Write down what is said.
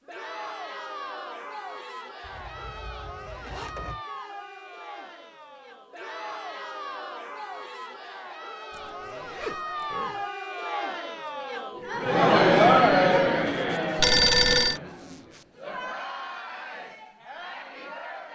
(no speech)